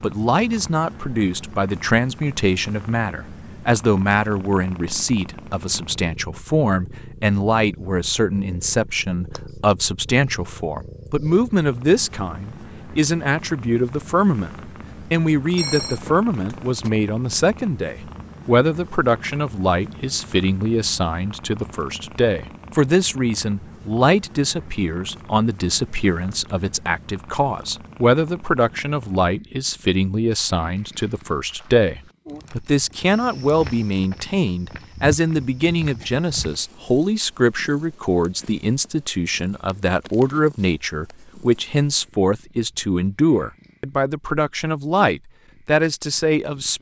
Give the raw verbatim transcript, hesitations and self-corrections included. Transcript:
But light is not produced by the transmutation of matter, as though matter were in receipt of a substantial form, and light were a certain inception of substantial form. But movement of this kind is an attribute of the firmament, and we read that the firmament was made on the second day, whether the production of light is fittingly assigned to the first day. For this reason, light disappears on the disappearance of its active cause, whether the production of light is fittingly assigned to the first day. But this cannot well be maintained, as in the beginning of Genesis, Holy Scripture records the institution of that order of nature which henceforth is to endure, by the production of light, that is to say, of